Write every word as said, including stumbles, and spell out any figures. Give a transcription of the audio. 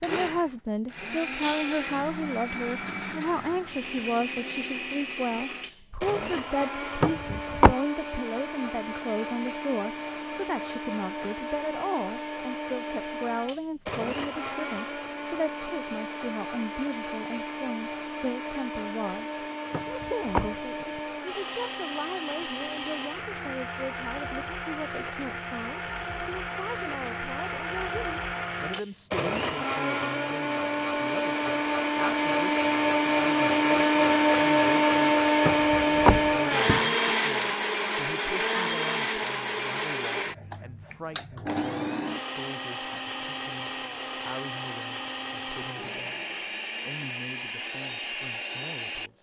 But her husband, still telling her how he loved her and how anxious he was that she should sleep well, pulled her bed to pieces, throwing the pillows and bedclothes on the floor, so that she could not go to bed at all, and still kept growling and scolding at the servants, so that Puss might see how unbeautiful and feigned ill temper was. "Listen, Bullfinch! You should just lie low here until one of the fairies grow tired of looking for what they can't find. They'll fly from our pod, or they'll leave." One of them stole the coat-tails and ran away, but the others didn't. After this the monster got even more furious, and he made them eat the bread and drink the pills. Then he pushed them down upon the gravel walk, and frightened all the soldiers had to pick him up, carry him away, and put him to bed. It only made the defence once more repulsive.